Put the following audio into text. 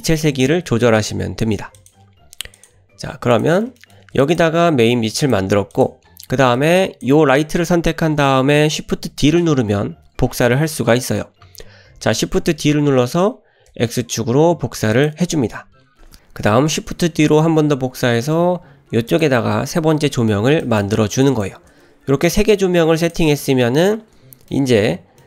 빛의 세기를 조절하시면 됩니다. 자, 그러면 여기다가 메인 빛을 만들었고, 그 다음에 이 라이트를 선택한 다음에 Shift D를 누르면 복사를 할 수가 있어요. 자, Shift D를 눌러서 X축으로 복사를 해줍니다. 그 다음 Shift D로 한 번 더 복사해서 이쪽에다가 세 번째 조명을 만들어 주는 거예요. 이렇게 3개 조명을 세팅했으면은 이제